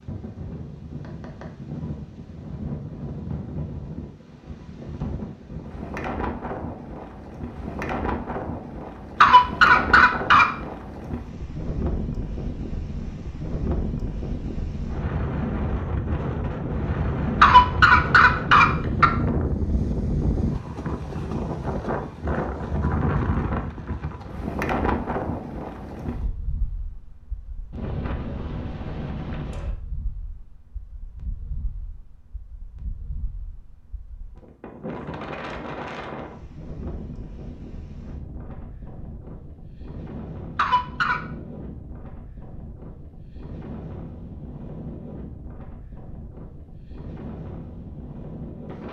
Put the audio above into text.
(no speech)